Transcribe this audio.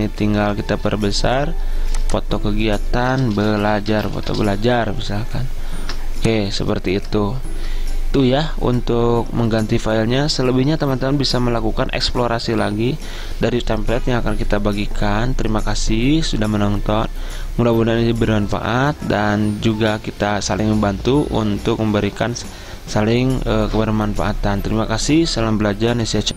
Ini tinggal kita perbesar, foto kegiatan belajar, foto belajar misalkan. Oke, seperti itu. Itu ya untuk mengganti filenya. Selebihnya teman-teman bisa melakukan eksplorasi lagi dari template yang akan kita bagikan. Terima kasih sudah menonton. Mudah-mudahan ini bermanfaat dan juga kita saling membantu untuk memberikan saling kebermanfaatan. Terima kasih. Salam belajar Indonesia.